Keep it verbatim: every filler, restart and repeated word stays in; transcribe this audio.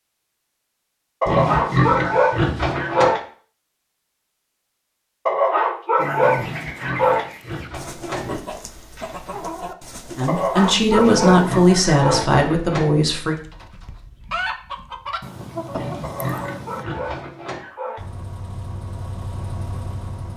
And Cheetah was not fully satisfied with the boy's free.